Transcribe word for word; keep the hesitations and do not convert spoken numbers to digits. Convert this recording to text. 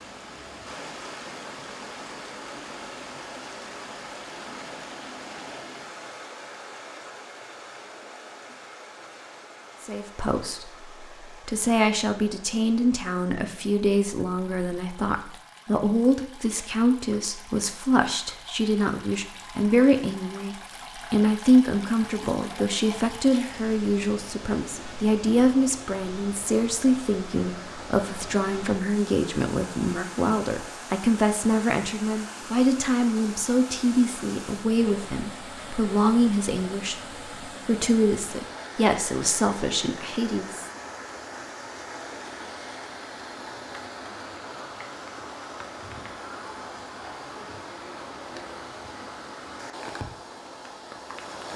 Save post. To say I shall be detained in town a few days longer than I thought. The old Viscountess was flushed, she did not rouge, and very angry, and I think uncomfortable, though she affected her usual supremacy. The idea of Miss Brandon seriously thinking of withdrawing from her engagement with Mark Wilder, I confess, never entered my mind. Why did time limp so tediously away with him, prolonging his anguish gratuitously? Yes, it was selfish and hideous.